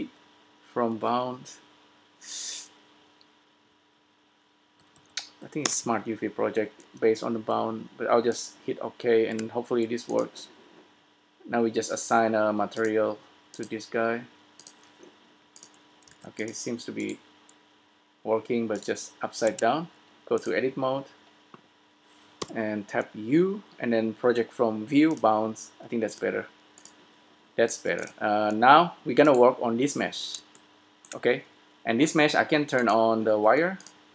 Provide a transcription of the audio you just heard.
from bound. I think it's Smart UV project based on the bound, but I'll just hit OK and hopefully this works. Now we just assign a material to this guy. Okay, it seems to be working, but just upside down. Go to edit mode and tap U and then project from view bounds. I think that's better. That's better. Now we're gonna work on this mesh. Okay, and this mesh I can turn on the wire